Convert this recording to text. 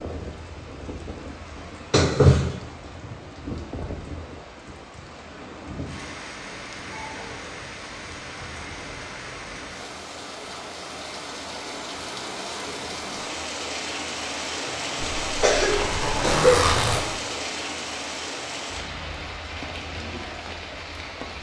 (no speech)